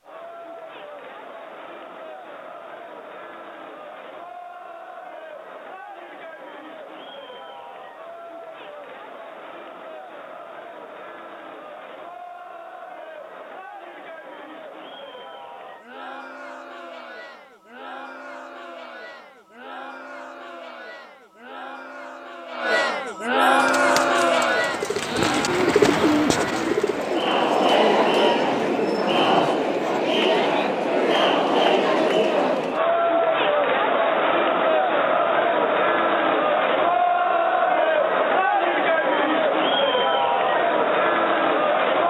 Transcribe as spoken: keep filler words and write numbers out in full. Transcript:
(no speech)